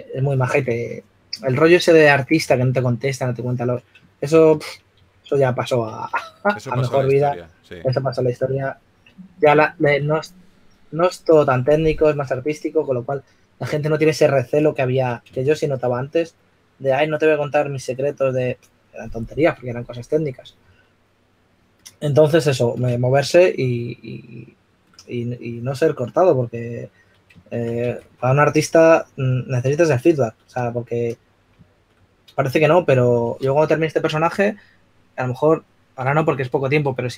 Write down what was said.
Es muy majete. El rollo ese de artista que no te contesta, no te cuenta lo... Eso ya pasó a mejor vida. Sí. Eso pasó a la historia. Ya no es todo tan técnico, es más artístico, con lo cual la gente no tiene ese recelo que yo sí notaba antes, de ay, no te voy a contar mis secretos, eran tonterías, porque eran cosas técnicas. Entonces eso, moverse y no ser cortado, porque para un artista necesitas el feedback, o sea, porque parece que no, pero yo cuando termine este personaje, a lo mejor, ahora no porque es poco tiempo, pero si